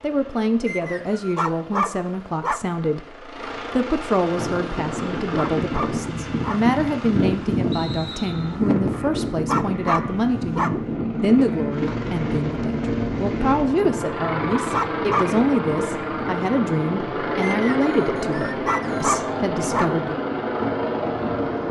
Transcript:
They were playing together as usual when 7 o'clock sounded. The patrol was heard passing to double the posts. The matter had been named to him by D'Artagnan, who in the first place pointed out the money to him, then the glory, and then the danger. "Well, pardieu," said Aramis. "It was only this. I had a dream, and I related it to her." Aramis had discovered it.